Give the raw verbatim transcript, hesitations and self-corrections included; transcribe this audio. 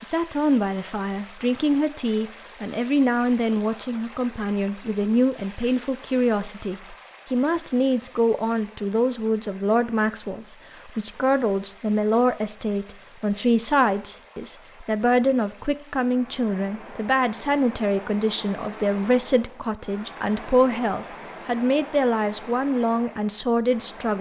sat on by the fire, drinking her tea, and every now and then watching her companion with a new and painful curiosity. He must needs go on to those woods of Lord Maxwell's, which girdles the Mellor estate on three sides, the burden of quick-coming children, the bad sanitary condition of their wretched cottage, and poor health, had made their lives one long and sordid struggle.